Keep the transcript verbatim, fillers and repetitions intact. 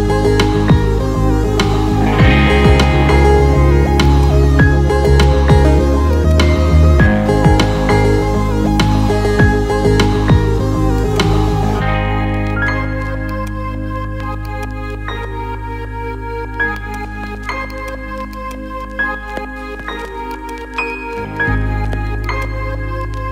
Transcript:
(no speech)